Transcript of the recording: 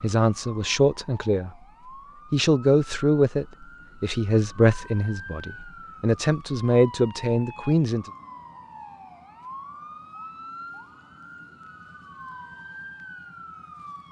His answer was short and clear. He shall go through with it if he has breath in his body. An attempt was made to obtain the Queen's interview.